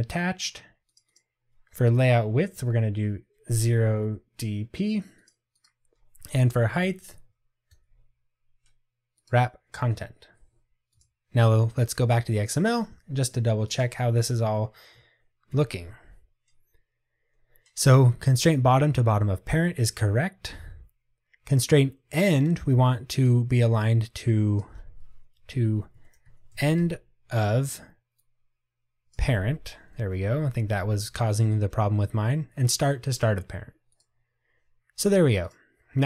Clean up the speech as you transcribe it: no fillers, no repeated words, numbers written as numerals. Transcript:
attached. For layout width, we're going to do 0 dp. And for height, wrap content. Now let's go back to the XML just to double check how this is all looking. So constraint bottom to bottom of parent is correct. Constraint end, we want to be aligned to end of parent. There we go. I think that was causing the problem with mine. And start to start of parent. So there we go.